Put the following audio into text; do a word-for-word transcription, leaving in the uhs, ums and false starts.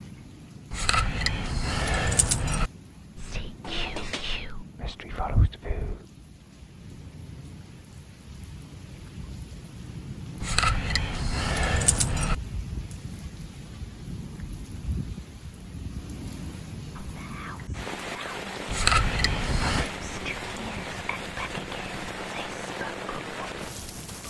C Q Q. Mystery follows the food.